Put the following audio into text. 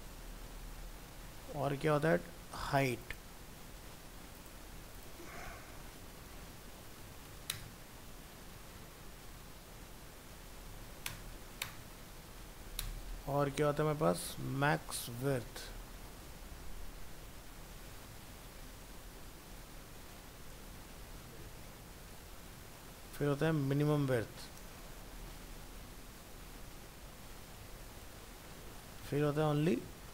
और क्या होता है हाइट, और क्या होता है मेरे पास मैक्स विड्थ, फिर होता है मिनिमम विड्थ, फिर होता है ओनली